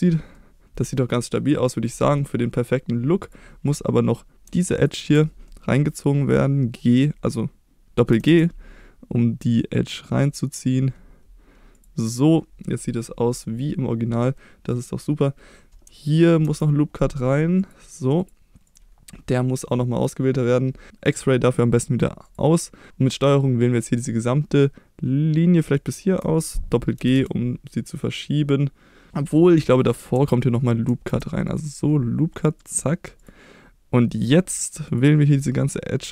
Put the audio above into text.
aussieht. Das sieht doch ganz stabil aus, würde ich sagen, für den perfekten Look. Muss aber noch diese Edge hier reingezogen werden, also Doppel-G, um die Edge reinzuziehen. So, jetzt sieht es aus wie im Original, das ist doch super. Hier muss noch ein Loop Cut rein, so. Der muss auch nochmal ausgewählter werden. X-Ray dafür am besten wieder aus. Und mit Steuerung wählen wir jetzt hier diese gesamte Linie vielleicht bis hier aus. Doppel-G, um sie zu verschieben. Obwohl, ich glaube, davor kommt hier nochmal ein Loop Cut rein. Also so, Loop Cut, zack. Und jetzt wählen wir hier diese ganze Edge